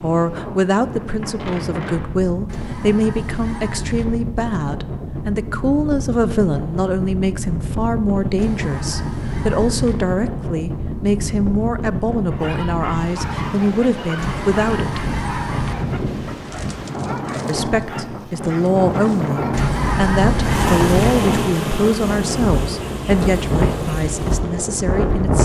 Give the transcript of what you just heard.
or without the principles of goodwill, they may become extremely bad, and the coolness of a villain not only makes him far more dangerous, but also directly makes him more abominable in our eyes than he would have been without it. Respect is the law only, and that the law which we impose on ourselves, and yet recognize as necessary in its